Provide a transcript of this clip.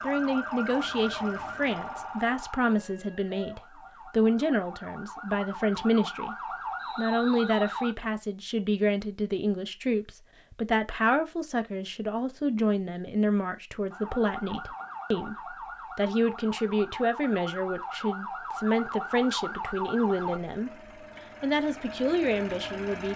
During the negotiation with France, vast promises had been made, though in general terms, by the French ministry, not only that a free passage should be granted to the English troops, but that powerful succors should also join them in their march towards the Palatinate; that he would contribute to every measure which should cement the friendship between England and them; and that his peculiar ambition would be